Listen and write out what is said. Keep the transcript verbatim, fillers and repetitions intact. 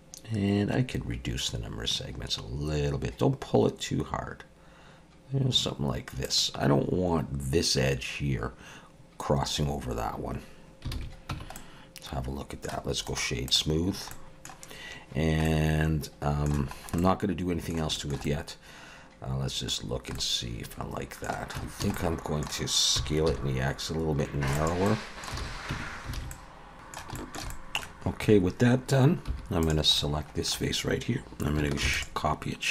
And I can reduce the number of segments a little bit. Don't pull it too hard. You know, something like this. I don't want this edge here crossing over that one. Let's have a look at that. Let's go shade smooth. And um, I'm not going to do anything else to it yet. Uh, let's just look and see if I like that. I think I'm going to scale it in the X a little bit narrower. Okay, with that done, I'm going to select this face right here. I'm going to copy it,